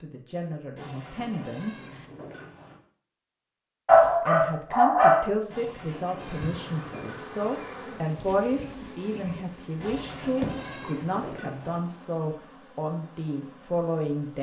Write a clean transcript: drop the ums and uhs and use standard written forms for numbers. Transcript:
to the general in attendance and had come to Tilsit without permission to do so, and Boris, even had he wished to, could not have done so on the following day.